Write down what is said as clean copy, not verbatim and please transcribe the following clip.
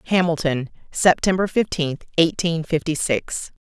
Hamilton, September 15, 1856.